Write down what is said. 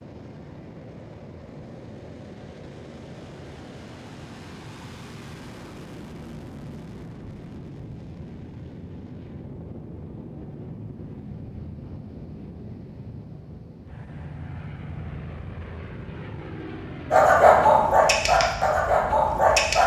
(no speech)